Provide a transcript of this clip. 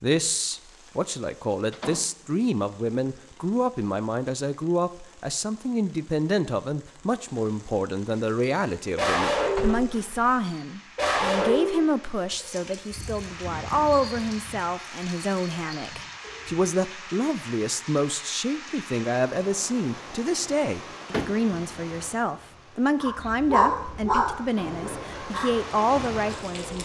This, what should I call it, this dream of women grew up in my mind as I grew up as something independent of and much more important than the reality of women. The monkey saw him and gave him a push so that he spilled blood all over himself and his own hammock. She was the loveliest, most shapely thing I have ever seen to this day. The green ones for yourself. The monkey climbed up and picked the bananas, but he ate all the ripe ones